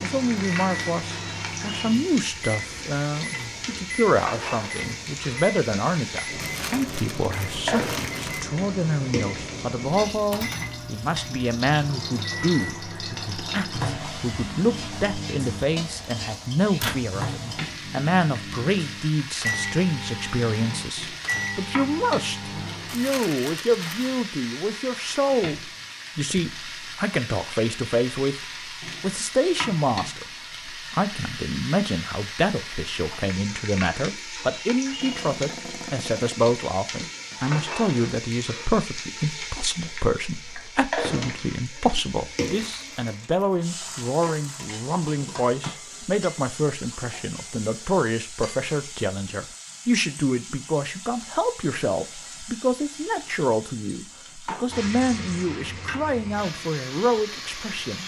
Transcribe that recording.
told me Remark was some new stuff, Pura or something, which is better than Arnica. Some people have such extraordinary notions, but above all, he must be a man who could do, who could act, who could look death in the face and have no fear of it. A man of great deeds and strange experiences. But you must! You, with your beauty, with your soul. You see, I can talk face to face with the station master. I can't imagine how that official came into the matter, but in he trotted and set us both laughing. I must tell you that he is a perfectly impossible person. Absolutely impossible. This and a bellowing, roaring, rumbling voice made up my first impression of the notorious Professor Challenger. You should do it because you can't help yourself, because it's natural to you, because the man in you is crying out for heroic expression.